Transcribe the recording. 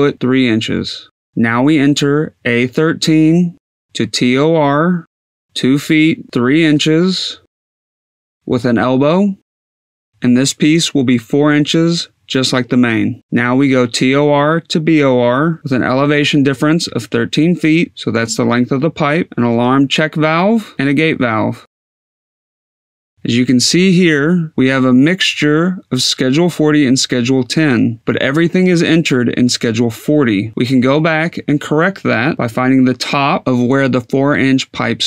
foot 3 inches. Now we enter A13 to TOR, 2 feet 3 inches with an elbow, and this piece will be 4 inches just like the main. Now we go TOR to BOR with an elevation difference of 13 feet, so that's the length of the pipe, an alarm check valve, and a gate valve. As you can see here, we have a mixture of Schedule 40 and Schedule 10, but everything is entered in Schedule 40. We can go back and correct that by finding the top of where the 4-inch pipe